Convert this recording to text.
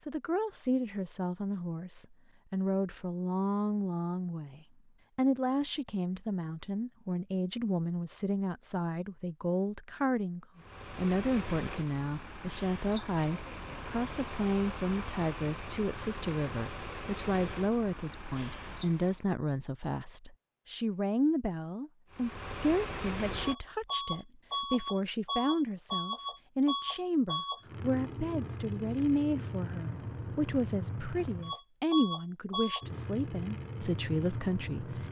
So the girl seated herself on the horse and rode for a long, long way, and at last she came to the mountain where an aged woman was sitting outside with a gold carding comb. Another important canal, the Chateau Haï, crossed the plain from the Tigris to its sister river, which lies lower at this point and does not run so fast. She rang the bell, and scarcely had she touched it before she found herself in a chamber where a bed stood ready-made for her, which was as pretty as anyone could wish to sleep in. It's a treeless country,